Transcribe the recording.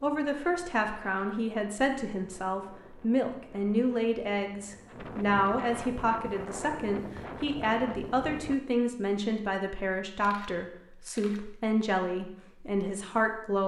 Over the first half-crown he had said to himself, "Milk and new-laid eggs." Now, as he pocketed the second, he added the other 2 things mentioned by the parish doctor, soup and jelly, and his heart glowed.